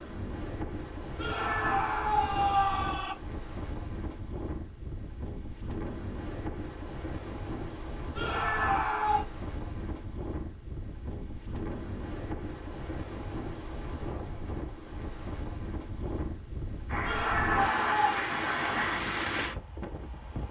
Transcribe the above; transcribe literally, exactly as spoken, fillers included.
(no speech)